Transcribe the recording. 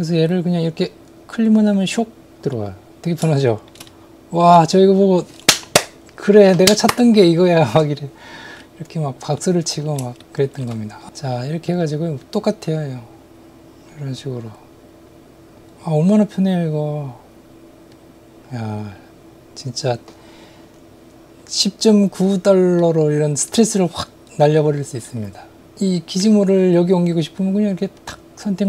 그래서 얘를 그냥 이렇게 클릭만 하면 쇽 들어와요. 되게 편하죠? 와, 저 이거 보고 그래 내가 찾던 게 이거야 막 이렇게 막 박수를 치고 막 그랬던 겁니다. 자, 이렇게 해가지고 똑같아요. 이런 식으로. 아, 얼마나 편해요 이거. 야, 진짜 10.9달러로 이런 스트레스를 확 날려버릴 수 있습니다. 이 기지모를 여기 옮기고 싶으면 그냥 이렇게 탁 선택